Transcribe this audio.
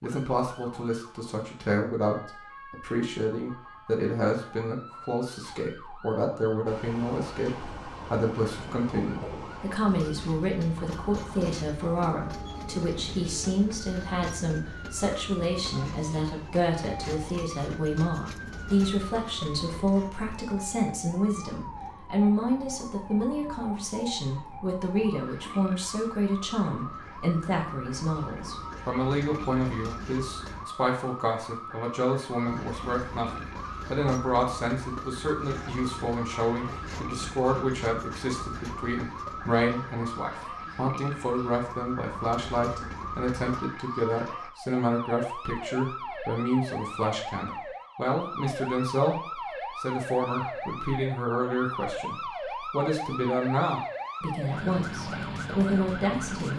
It's impossible to listen to such a tale without appreciating that it has been a close escape, or that there would have been no escape had the blizzard continued. The comedies were written for the court theatre of Ferrara, to which he seems to have had some such relation as that of Goethe to the theatre at Weimar. These reflections are full of practical sense and wisdom, and remind us of the familiar conversation with the reader which forms so great a charm in Thackeray's novels. From a legal point of view, this spiteful gossip of a jealous woman was worth nothing, but in a broad sense it was certainly useful in showing the discord which had existed between Vrain and his wife. Ponting photographed them by flashlight and attempted to get a cinematographed picture by means of a flash cannon. "Well, Mr. Denzel," said the former, repeating her earlier question, "what is to be done now?" Began at once, with an audacity